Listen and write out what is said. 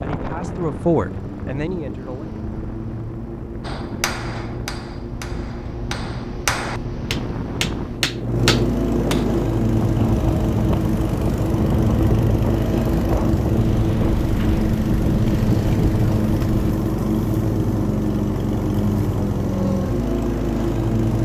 and he passed through a ford, and then he entered a lane.